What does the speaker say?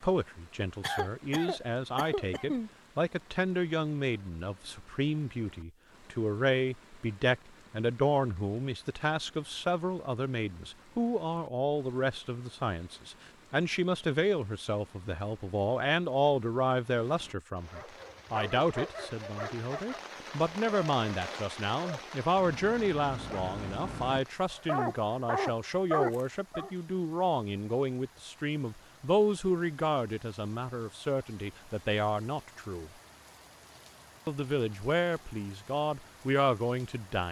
Poetry, gentle sir, is, as I take it, like a tender young maiden of supreme beauty, to array, bedeck, and adorn whom is the task of several other maidens, who are all the rest of the sciences, and she must avail herself of the help of all, and all derive their lustre from her. I doubt it, said Don Quixote, but never mind that just now. If our journey lasts long enough, I trust in God I shall show your worship that you do wrong in going with the stream of those who regard it as a matter of certainty that they are not true. Of the village where, please God, we are going to dine.